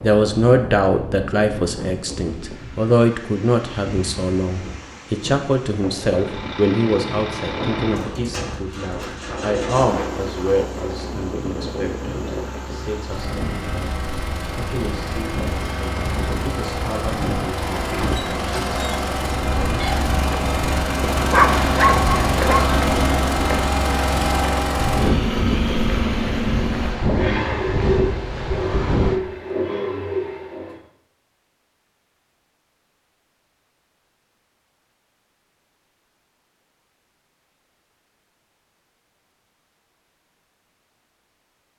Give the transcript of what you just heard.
There was no doubt that life was extinct, although it could not have been so long. He chuckled to himself when he was outside thinking of his food now. I am as well as you would expect, said Saskia. He was sleeping. He was